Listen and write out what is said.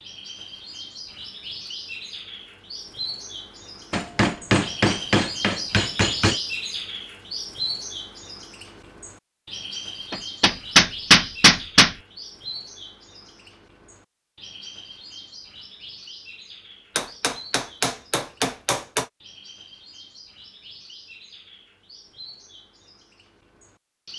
(no speech)